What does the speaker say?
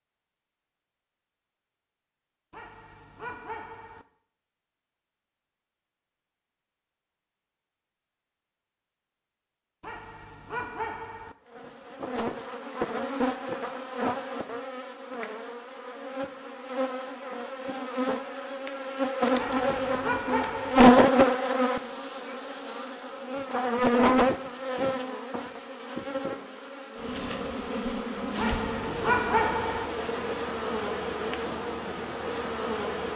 (no speech)